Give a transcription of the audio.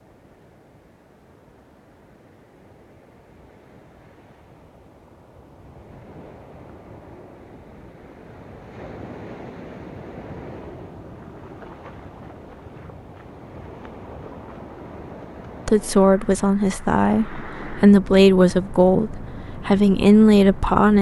The sword was on his thigh, and the blade was of gold, having inlaid upon it